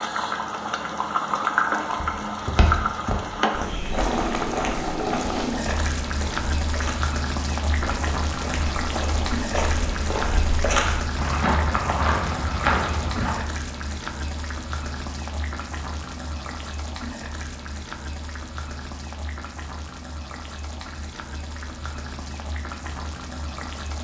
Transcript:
(no speech)